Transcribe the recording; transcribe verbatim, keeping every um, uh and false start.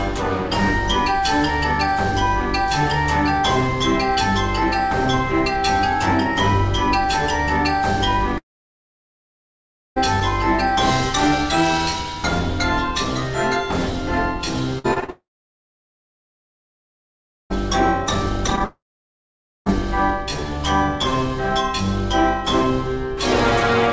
(no speech)